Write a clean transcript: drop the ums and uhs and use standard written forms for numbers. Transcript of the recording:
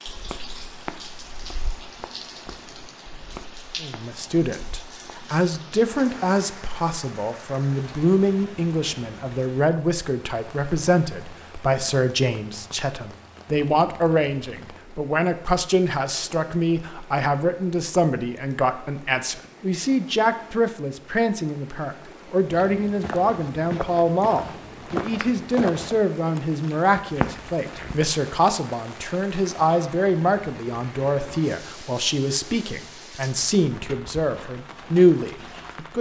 My student. As different as possible from the blooming Englishmen of the red-whiskered type represented by Sir James Chetham. They want arranging, but when a question has struck me, I have written to somebody and got an answer. We see Jack Thriftless prancing in the park, or darting in his brougham down Pall Mall. We eat his dinner served on his miraculous plate. Mr. Casaubon turned his eyes very markedly on Dorothea while she was speaking, and seemed to observe her newly.